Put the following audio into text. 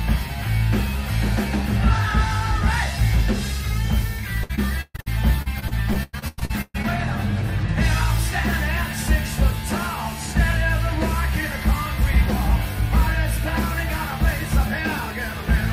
(no speech)